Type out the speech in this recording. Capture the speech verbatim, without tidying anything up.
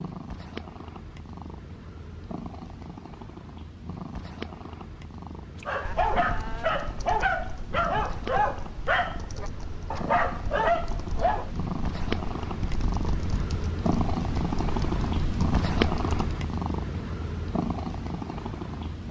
(no speech)